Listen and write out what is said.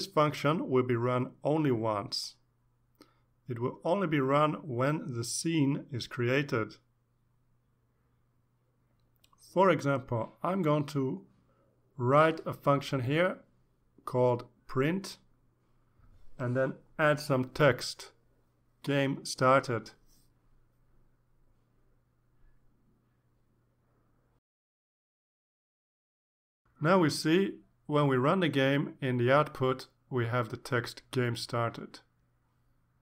function will be run only once. It will only be run when the scene is created. For example, I'm going to write a function here called print and then add some text. Game started. Now we see when we run the game, in the output we have the text game started.